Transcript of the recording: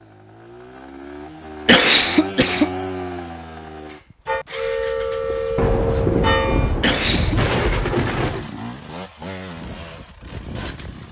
(no speech)